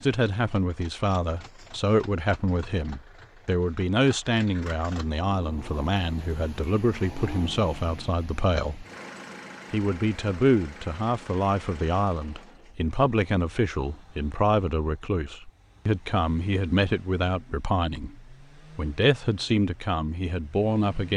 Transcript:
It had happened with his father, so it would happen with him. There would be no standing ground in the island for the man who had deliberately put himself outside the pale. He would be tabooed to half the life of the island, in public and official, in private a recluse. He had come, he had met it without repining. When death had seemed to come, he had borne up against